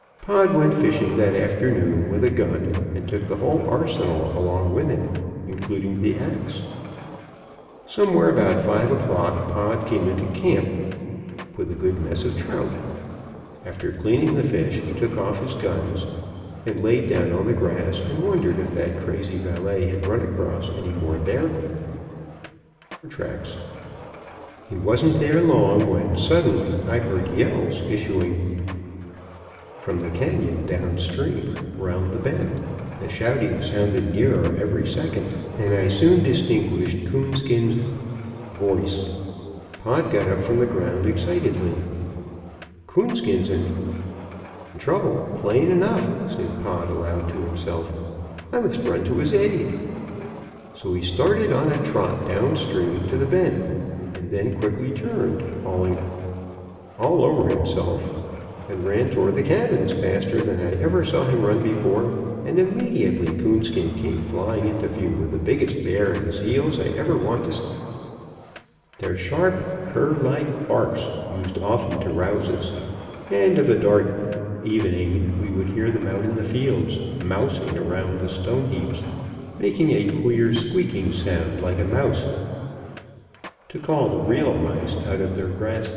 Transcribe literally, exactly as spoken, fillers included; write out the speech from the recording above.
Pod went fishing that afternoon with a gun and took the whole arsenal along with him, including the axe. Somewhere about five o'clock, Pod came into camp with a good mess of trout. After cleaning the fish, he took off his guns and laid down on the grass and wondered if that crazy valet had run across any more bear tracks. He wasn't there long when suddenly I heard yells issuing from the canyon downstream, round the bend. The shouting sounded nearer every second, and I soon distinguished Coonskin's voice. Pod got up from the ground excitedly. "Coonskin's in trouble, plain enough," said Pod aloud to himself. "I must run to his aid." So he started on a trot downstream to the bend, and then quickly turned, falling all over himself, and ran toward the cabins faster than I ever saw him run before, and immediately Coonskin came flying into view with the biggest bear in his heels I ever want to see. Their sharp, curve-like barks used often to rouse us, and of a dark evening we would hear them out in the fields, mousing around the stone heaps, making a queer squeaking sound like a mouse, to call the real mice out of their grass